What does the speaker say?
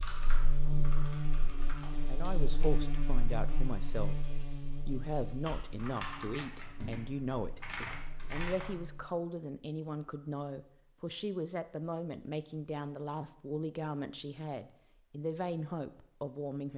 And I was forced to find out for myself. You have not enough to eat, and you know it. And Letty was colder than anyone could know, for she was at the moment making down the last woolly garment she had, in the vain hope of warming